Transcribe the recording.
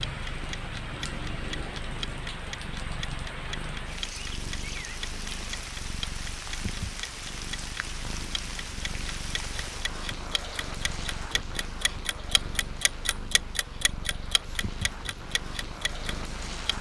(no speech)